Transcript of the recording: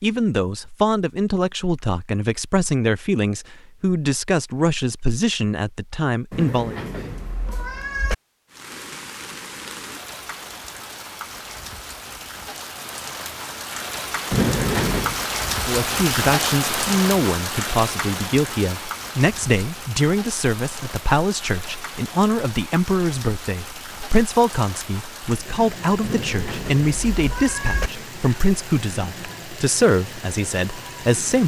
Even those fond of intellectual talk and of expressing their feelings, who discussed Russia's position at the time involuntarily. Were accused of actions no one could possibly be guilty of. Next day, during the service at the palace church in honor of the emperor's birthday, Prince Volkonsky was called out of the church and received a dispatch from Prince Kutuzov to serve, as he said, as sample